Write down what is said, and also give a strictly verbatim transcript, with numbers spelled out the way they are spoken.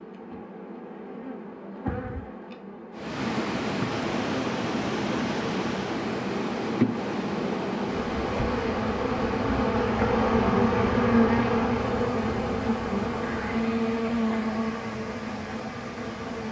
(no speech)